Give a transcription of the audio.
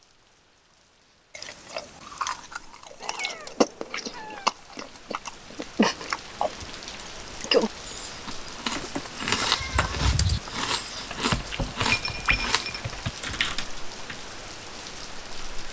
(no speech)